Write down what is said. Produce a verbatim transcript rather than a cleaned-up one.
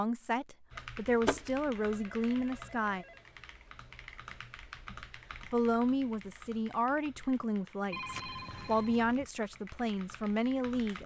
long set, but there was still a rosy gleam in the sky. Below me was the city already twinkling with lights, while beyond it stretched the plains for many a league